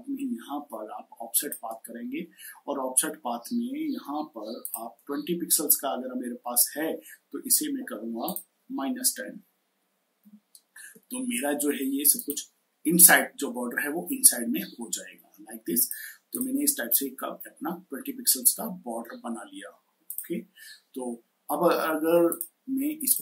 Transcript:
यहाँ पर आप ऑफसेट पाथ करेंगे और ऑफसेट पाथ में यहाँ पर आप 20 पिक्सल्स का अगर मेरे पास है तो इसे मैं करूंगा -10। तो मेरा जो है ये सब कुछ इनसाइड जो बॉर्डर है वो इनसाइड में हो जाएगा लाइक दिस। तो मैंने इस टाइप से अपना 20 पिक्सल्स का बॉर्डर बना लिया। ओके, तो अब अगर मैं इसको